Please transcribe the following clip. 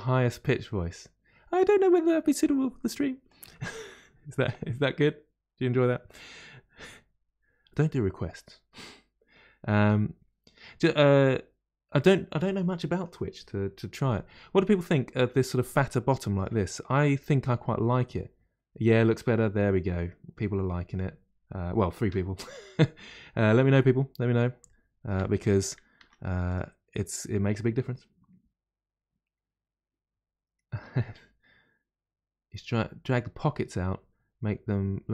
highest pitch voice. I don't know whether that'd be suitable for the stream. Is that good? Do you enjoy that? Don't do requests. I don't know much about Twitch to try it. What do people think of this sort of fatter bottom like this? I think I quite like it. Yeah, looks better. There we go. People are liking it. Well, 3 people. Let me know, people. Let me know, because it makes a big difference. He's drag the pockets out, make them